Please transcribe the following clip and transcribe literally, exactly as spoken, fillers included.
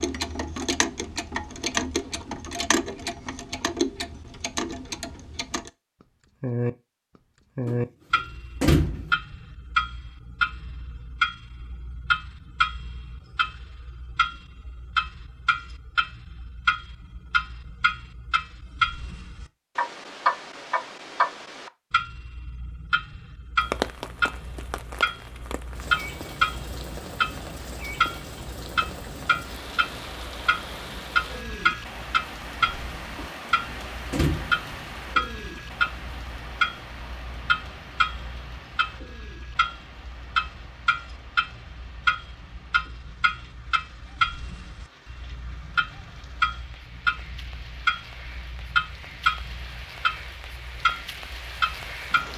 (no speech)